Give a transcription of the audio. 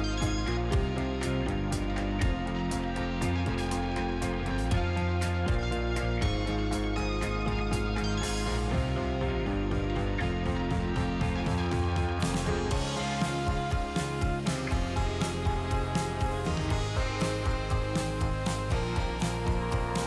(no speech)